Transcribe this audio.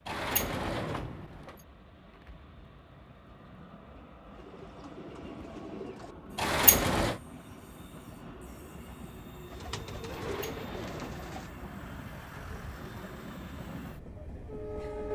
(no speech)